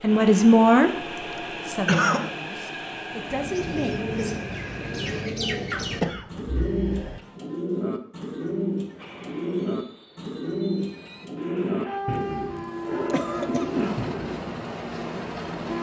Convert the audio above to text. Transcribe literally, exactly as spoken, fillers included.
And what is more, said the Woodmouse, it doesn't make as